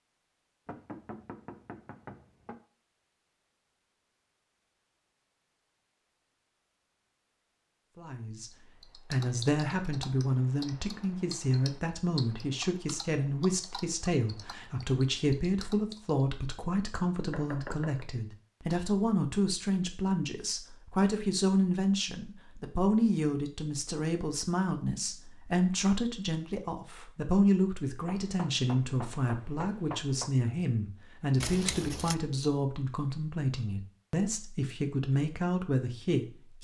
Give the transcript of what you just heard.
Flies, and as there happened to be one of them tickling his ear at that moment, he shook his head and whisked his tail, after which he appeared full of thought but quite comfortable and collected. And after 1 or 2 strange plunges, quite of his own invention, the pony yielded to Mr. Abel's mildness, and trotted gently off. The pony looked with great attention into a fire-plug which was near him, and appeared to be quite absorbed in contemplating it, lest if he could make out whether he,